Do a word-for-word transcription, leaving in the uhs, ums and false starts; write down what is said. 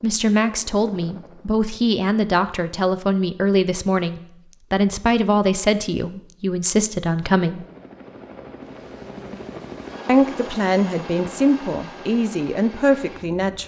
Mister Max told me, both he and the doctor telephoned me early this morning, that in spite of all they said to you, you insisted on coming. I think the plan had been simple, easy, and perfectly natural.